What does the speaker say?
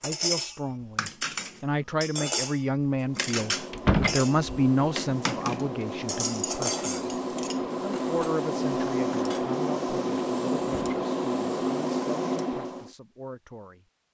I feel strongly, and I try to make every young man feel, that there must be no sense of obligation to me personally. Some quarter of a century ago, Cromwell published a little lecture series on the study and practice of oratory.